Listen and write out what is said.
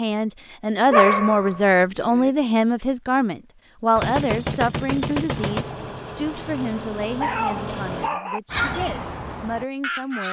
hand, and others more reserved, only the hem of his garment, while others, suffering from disease, stooped for him to lay his hands upon them, which he did, muttering some words